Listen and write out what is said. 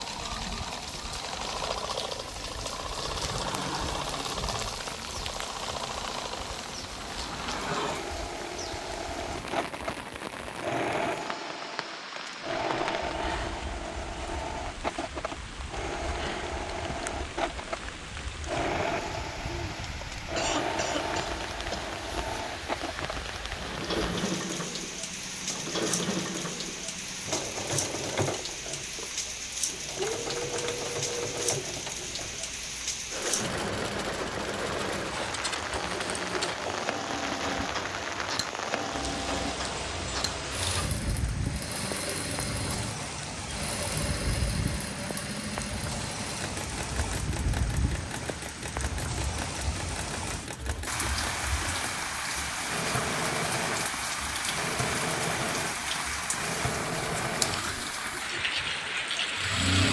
(no speech)